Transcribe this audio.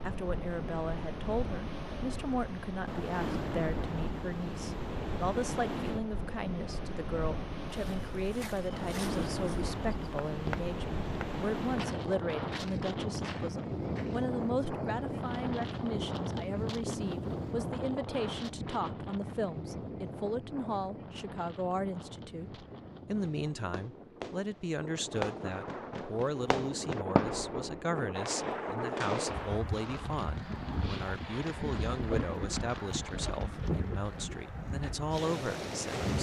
After what Arabella had told her, Mr. Morton could not be asked there to meet her niece, and all the slight feeling of kindness to the girl which had been created by the tidings of so respectable an engagement were at once obliterated from the Duchess's bosom. One of the most gratifying recognitions I ever received was the invitation to talk on the films in Fullerton Hall, Chicago Art Institute. In the meantime, let it be understood that poor little Lucy Morris was a governess in the house of old Lady Fawn when our beautiful young widow established herself in Mount Street. "Then it's all over," said Lucy.